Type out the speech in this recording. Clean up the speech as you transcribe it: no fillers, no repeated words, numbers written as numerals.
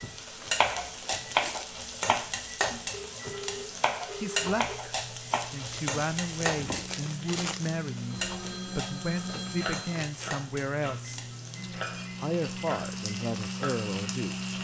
He slept, and she ran away and wouldn't marry me, but went to sleep again somewhere else. Higher far than that of earl or duke.